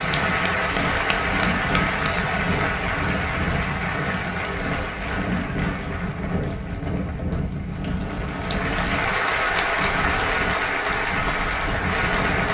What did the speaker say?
(no speech)